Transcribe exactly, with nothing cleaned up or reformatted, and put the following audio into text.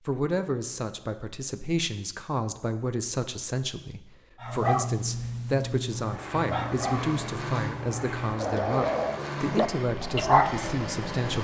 For whatever is such by participation is caused by what is such essentially. For instance, that which is on fire is reduced to fire as the cause thereof. The intellect does not receive substantial